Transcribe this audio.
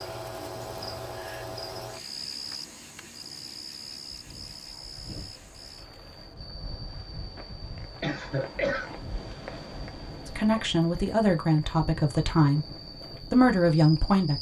Connection with the other grand topic of the time, the murder of young Poindexter.